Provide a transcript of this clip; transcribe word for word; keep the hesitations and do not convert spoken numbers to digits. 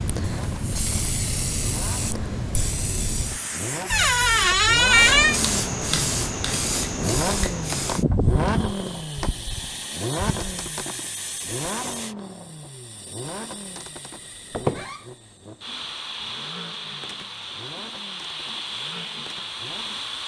(no speech)